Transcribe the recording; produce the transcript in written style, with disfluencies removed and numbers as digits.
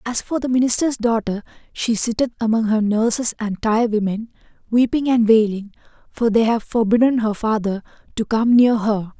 As for the minister's daughter, she sitteth among her nurses and tirewomen, weeping and wailing, for they have forbidden her father to come near her.